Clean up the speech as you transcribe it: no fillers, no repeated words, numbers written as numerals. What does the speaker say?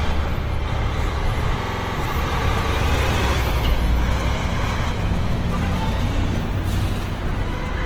(no speech)